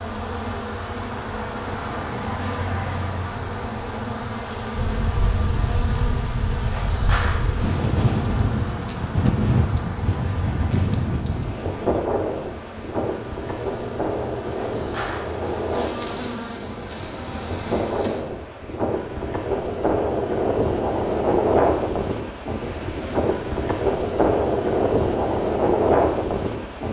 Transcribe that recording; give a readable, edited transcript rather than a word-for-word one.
(no speech)